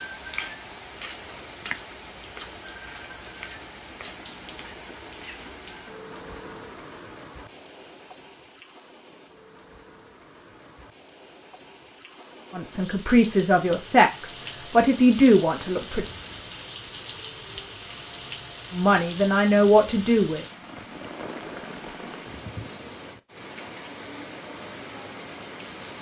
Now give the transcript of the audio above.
wants and caprices of your sex, but if you do want to look pretty money, then I know what to do with.